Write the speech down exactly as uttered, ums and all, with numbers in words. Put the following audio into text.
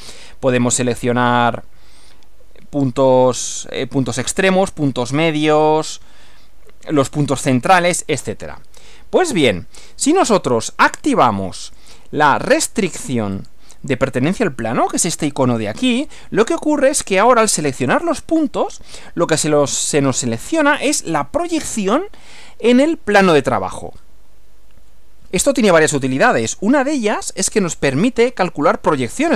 Podemos seleccionar puntos, eh, puntos extremos, puntos medios, los puntos centrales, etcétera. Pues bien, si nosotros activamos la restricción de pertenencia al plano, que es este icono de aquí, lo que ocurre es que ahora al seleccionar los puntos, lo que se, los, se nos selecciona es la proyección en el plano de trabajo. Esto tiene varias utilidades. Una de ellas es que nos permite calcular proyecciones